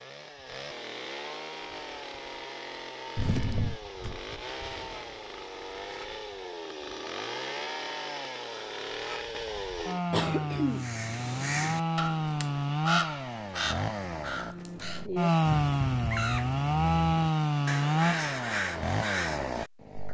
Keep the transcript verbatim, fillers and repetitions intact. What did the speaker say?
Yeah.